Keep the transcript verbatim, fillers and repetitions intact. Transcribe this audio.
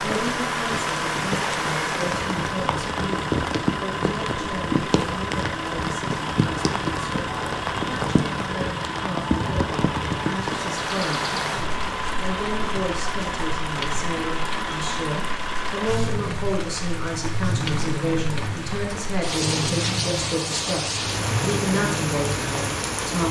An icy countenance in evasion, he turned his head with an impatient gesture of disgust. Even that involved